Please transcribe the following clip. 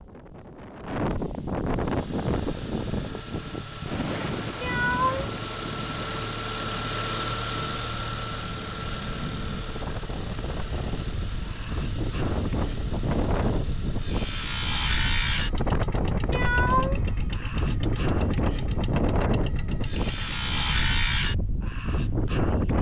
(no speech)